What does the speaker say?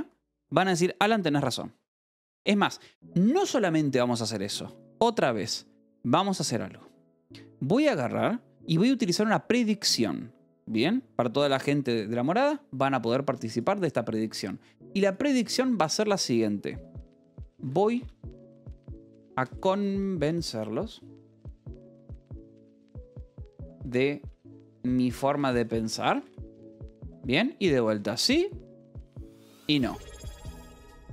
van a decir, Alan, tenés razón. Es más, no solamente vamos a hacer eso. Otra vez, vamos a hacer algo. Voy a agarrar y voy a utilizar una predicción. Bien, para toda la gente de la morada van a poder participar de esta predicción. Y la predicción va a ser la siguiente. Voy a convencerlos de mi forma de pensar. Bien, y de vuelta sí y no.